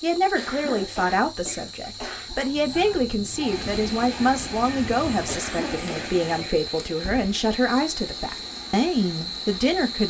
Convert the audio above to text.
He had never clearly thought out the subject, but he had vaguely conceived that his wife must long ago have suspected him of being unfaithful to her, and shut her eyes to the fact. The dinner could